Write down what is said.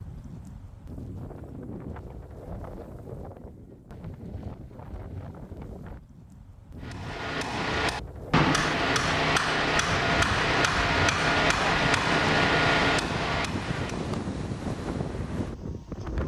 (no speech)